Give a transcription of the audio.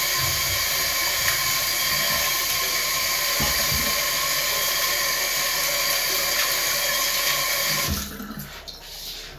(no speech)